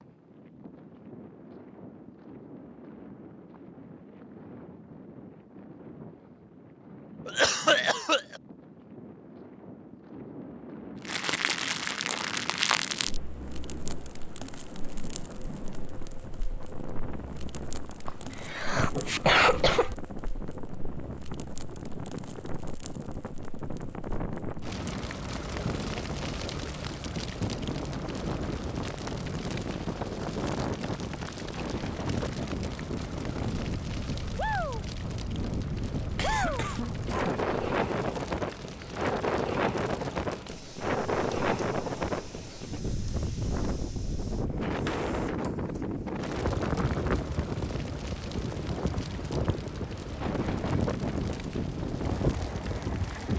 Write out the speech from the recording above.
(no speech)